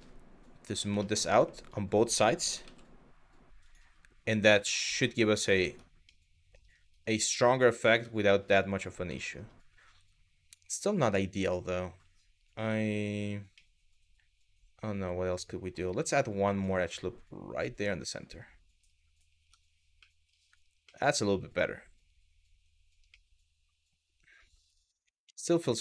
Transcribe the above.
to smooth this out on both sides, and that should give us a stronger effect without that much of an issue. Still not ideal though. I don't know what else could we do. Let's add one more edge loop right there in the center. That's a little bit better. Still feels